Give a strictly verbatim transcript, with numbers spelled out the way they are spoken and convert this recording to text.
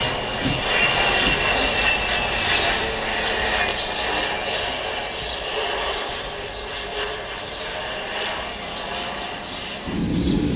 (no speech)